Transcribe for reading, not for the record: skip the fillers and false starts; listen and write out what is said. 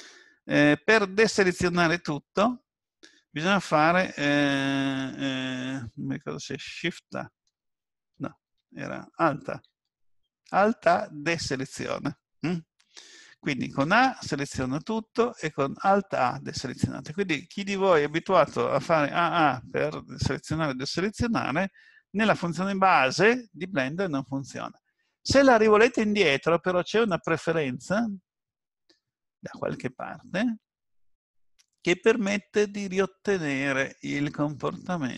Per deselezionare tutto bisogna fare cosa c'è? Shift? No, era alta deselezione. Quindi con A seleziona tutto e con Alt A deselezionate. Quindi chi di voi è abituato a fare AA per selezionare e deselezionare, nella funzione base di Blender non funziona. Se la rivolete indietro, però c'è una preferenza da qualche parte che permette di riottenere il comportamento.